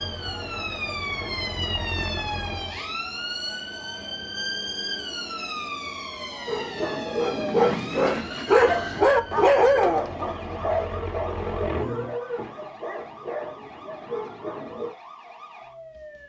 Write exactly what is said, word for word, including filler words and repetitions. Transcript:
(no speech)